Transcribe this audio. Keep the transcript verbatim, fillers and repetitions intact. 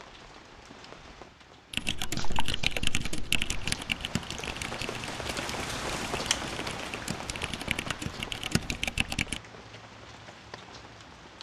(no speech)